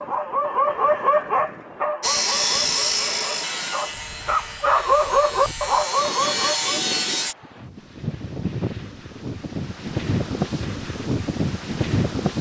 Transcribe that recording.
(no speech)